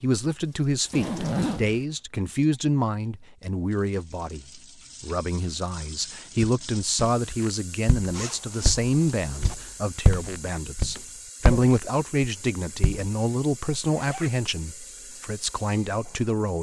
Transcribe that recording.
He was lifted to his feet, dazed, confused in mind, and weary of body. Rubbing his eyes, he looked and saw that he was again in the midst of the same band of terrible bandits. Trembling with outraged dignity and no little personal apprehension, Fritz climbed out to the road